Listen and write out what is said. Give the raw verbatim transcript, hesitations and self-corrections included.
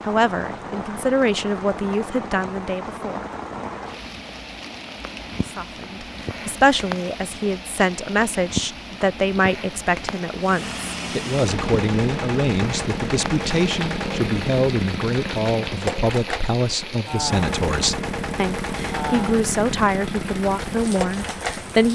However, in consideration of what the youth had done the day before, he softened, especially as he had sent a message that they might expect him at once. It was accordingly arranged that the disputation should be held in the great hall of the public palace of the senators. And he grew so tired he could walk no more.